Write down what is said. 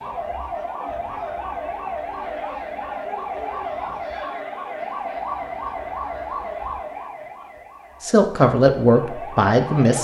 Silk coverlet work by the Miss